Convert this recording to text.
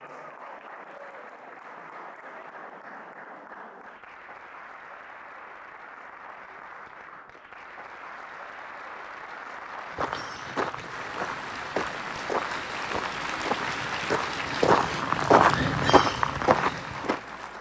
(no speech)